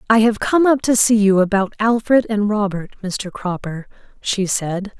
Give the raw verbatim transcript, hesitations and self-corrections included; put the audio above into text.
"I have come up to see you about Alfred and Robert, Mister Cropper," she said.